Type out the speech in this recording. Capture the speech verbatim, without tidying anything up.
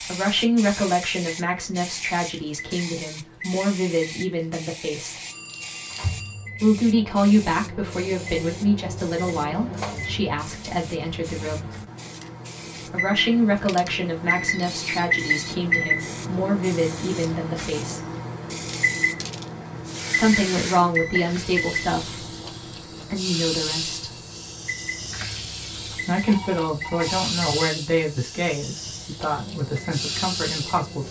A rushing recollection of Maxineff's tragedies came to him, more vivid even than the face. "Will duty call you back before you have been with me just a little while?" she asked as they entered the room. A rushing recollection of Maxineff's tragedies came to him, more vivid even than the face. Something went wrong with the unstable stuff, and you know the rest. I can fiddle, though I don't know where the day of this gay is, he thought, with a sense of comfort impossible to